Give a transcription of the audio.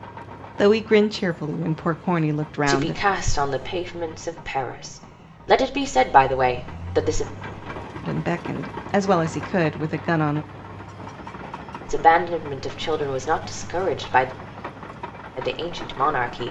though he grinned cheerfully when poor Corney looked round. To be cast on the pavements of Paris. Let it be said, by the way, that this... and beckoned, as well as he could, with a gun on it. Its abandonment of children was not discouraged by the ancient monarchy.